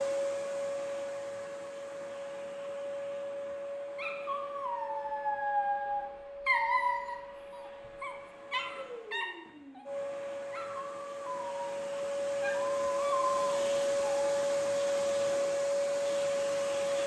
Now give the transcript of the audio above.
(no speech)